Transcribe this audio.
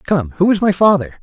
Come, who is my father?